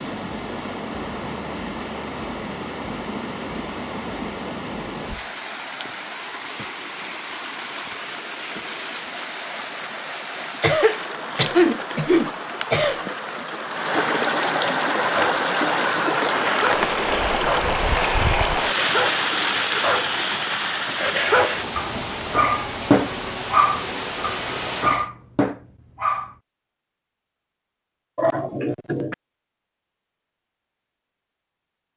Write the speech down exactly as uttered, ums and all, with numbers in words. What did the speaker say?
(no speech)